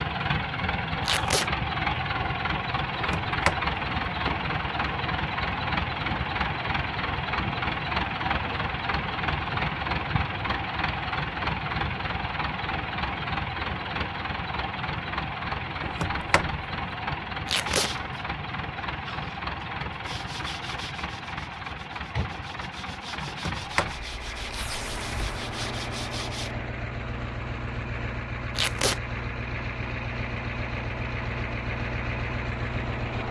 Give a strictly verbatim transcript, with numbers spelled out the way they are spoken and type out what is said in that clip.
(no speech)